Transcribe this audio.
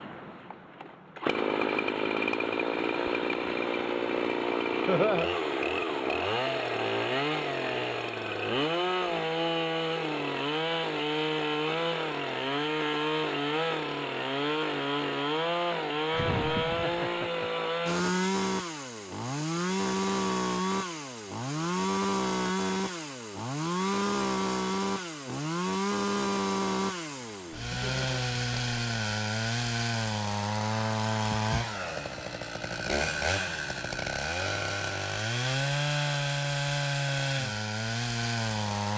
(no speech)